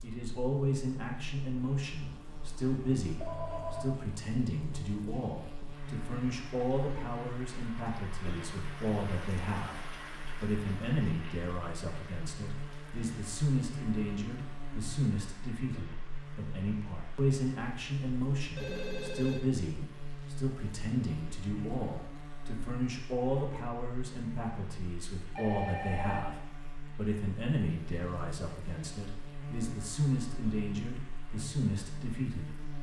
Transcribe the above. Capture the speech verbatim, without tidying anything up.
It is always in action and motion, still busy, still pretending to do all, to furnish all the powers and faculties with all that they have. But if an enemy dare rise up against it, it is the soonest endangered, the soonest defeated of any part. Always in action and motion, still busy, still pretending to do all, to furnish all the powers and faculties with all that they have. But if an enemy dare rise up against it, it is the soonest endangered, the soonest defeated